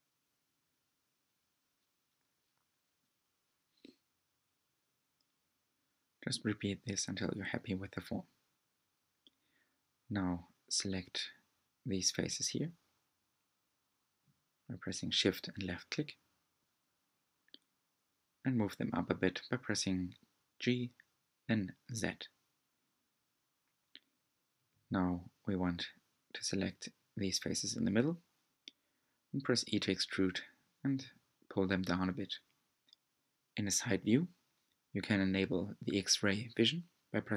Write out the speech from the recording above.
Just repeat this until you're happy with the form. Now select these faces here by pressing Shift and left click, and move them up a bit by pressing G then Z. Now we want to select these faces in the middle and press E to extrude and pull them down a bit. In a side view, you can enable the X-ray vision by pressing